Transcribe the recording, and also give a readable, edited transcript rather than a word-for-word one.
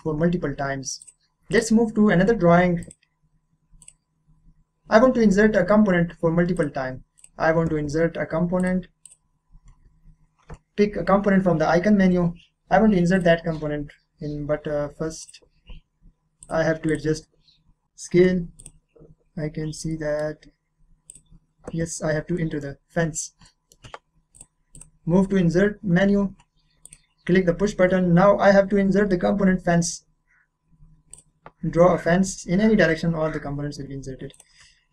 for multiple times. Let's move to another drawing. I want to insert a component for multiple times. I want to insert a component. Pick a component from the icon menu. I want to insert that component in, but first I have to adjust scale. I can see that, yes, I have to enter the fence. Move to insert menu, click the push button. Now I have to insert the component fence. Draw a fence in any direction, all the components will be inserted.